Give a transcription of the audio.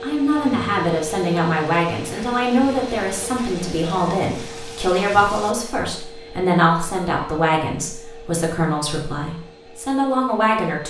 I am not in the habit of sending out my wagons until I know that there is something to be hauled in. Kill your buffaloes first, and then I'll send out the wagons, was the colonel's reply. Send along a wagon or